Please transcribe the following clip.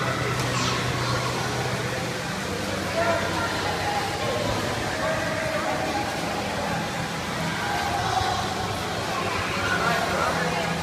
(no speech)